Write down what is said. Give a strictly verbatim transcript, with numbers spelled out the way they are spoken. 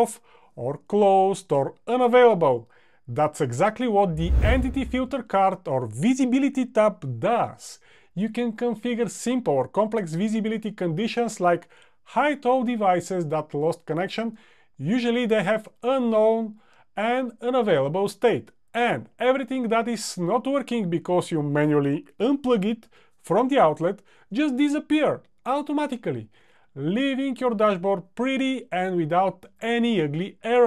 off or closed or unavailable. That's exactly what the Entity Filter card or Visibility tab does. You can configure simple or complex visibility conditions like hide all devices that lost connection. Usually they have unknown and unavailable state. And everything that is not working because you manually unplug it from the outlet just disappear automatically, leaving your dashboard pretty and without any ugly errors.